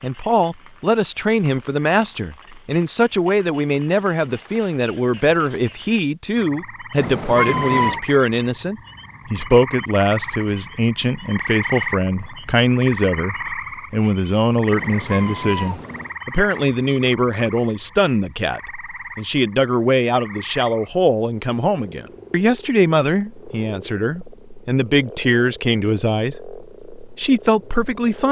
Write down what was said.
And Paul, let us train him for the master, and in such a way that we may never have the feeling that it were better if he, too, had departed when he was pure and innocent. He spoke at last to his ancient and faithful friend, kindly as ever, and with his own alertness and decision. Apparently the new neighbor had only stunned the cat, and she had dug her way out of the shallow hole and come home again. "Yesterday, Mother," he answered her, and the big tears came to his eyes. "She felt perfectly fine.